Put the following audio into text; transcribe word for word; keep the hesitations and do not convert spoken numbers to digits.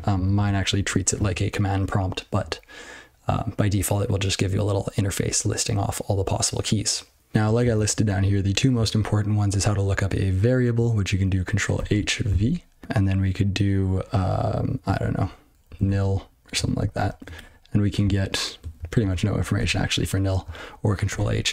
Um, mine actually treats it like a command prompt, but uh, by default, it will just give you a little interface listing off all the possible keys. Now, like I listed down here, the two most important ones is how to look up a variable, which you can do control H V, and then we could do, um, I don't know, nil or something like that. And we can get pretty much no information actually for nil, or control H